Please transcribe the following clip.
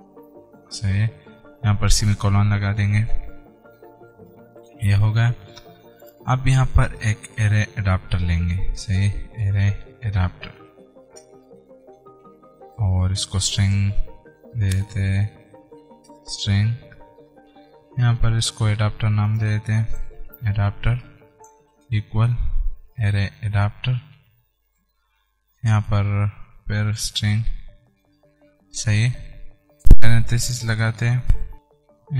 सही है। यहाँ पर सेमीकोलन लगा देंगे, यह होगा। अब यहाँ पर एक एरे एडाप्टर लेंगे, सही, एरे एडाप्टर, और इसको स्ट्रिंग दे देते हैं, स्ट्रिंग। यहाँ पर इसको एडाप्टर नाम दे देते हैं, एडाप्टर इक्वल एरे एडाप्टर। यहाँ पर फिर स्ट्रिंग, सही, पैरेंथेसिस लगाते हैं।